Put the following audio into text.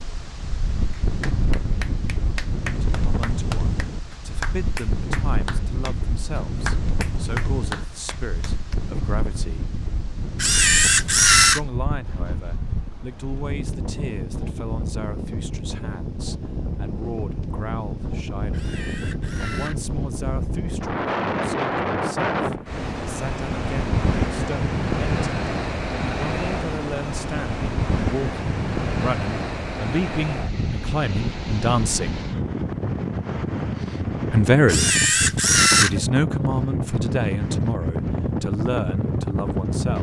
One-to-one, to forbid them at times to love themselves, so causeth the spirit of gravity. The strong lion, however, licked always the tears that fell on Zarathustra's hands, and roared and growled shyly. And once more Zarathustra observed himself, and sat down again on the stone empty, and there learned standing, walking, and running, and leaping, and climbing, and dancing. And verily, it is no commandment for today and tomorrow to learn to love oneself.